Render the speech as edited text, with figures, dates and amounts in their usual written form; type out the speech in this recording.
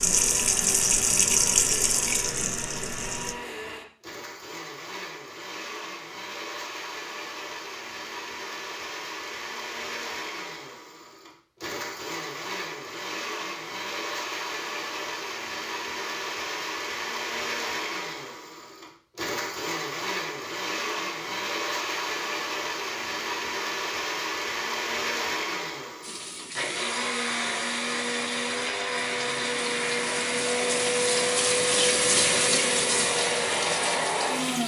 (no speech)